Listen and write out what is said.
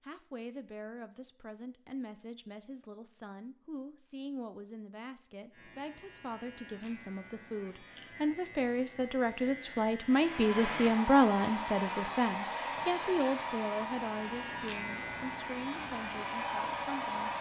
Halfway, the bearer of this present and message met his little son, who, seeing what was in the basket, begged his father to give him some of the food, and the fairies that directed its flight might be with the umbrella instead of with them. Yet the old sailor had already experienced some strange adventures in Cloud's company,